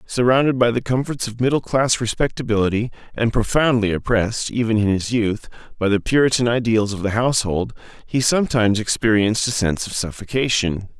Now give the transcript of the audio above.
Surrounded by the comforts of middle-class respectability and profoundly oppressed, even in his youth, by the Puritan ideals of the household, he sometimes experienced a sense of suffocation.